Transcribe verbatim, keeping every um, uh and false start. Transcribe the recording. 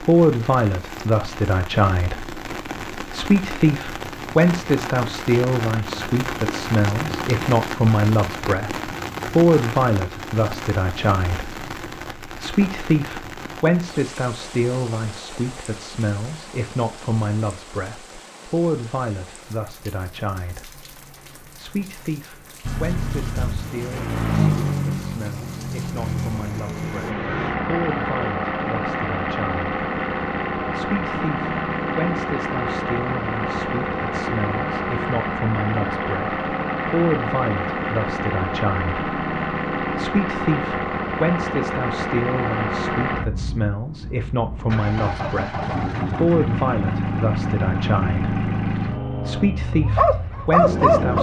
Poor violet, thus did I chide. Sweet thief, whence didst thou steal thy sweet that smells, if not from my love's breath? Forward violet, thus did I chide. Sweet thief, whence didst thou steal thy sweet that smells, if not from my love's breath? Forward violet, thus did I chide. Sweet thief, whence didst thou steal thy sweet that smells, if not from my love's breath? Forward violet, thus did I chide. Sweet thief, whence didst thou steal thy sweet that smells, if not from my love's breath? Forward violet, thus did I chide. Sweet thief, whence didst thou steal thy sweet that smells, if not from my love's breath? Forward violet, thus did I chide. Sweet thief, whence didst thou